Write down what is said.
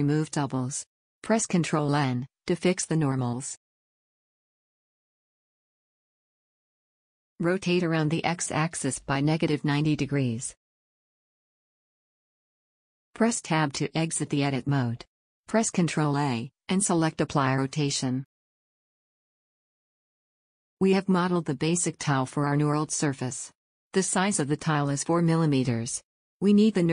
Remove doubles. Press Ctrl-N to fix the normals. Rotate around the x-axis by -90 degrees. Press Tab to exit the edit mode. Press Ctrl-A, and select Apply Rotation. We have modeled the basic tile for our knurled surface. The size of the tile is 4 mm. We need the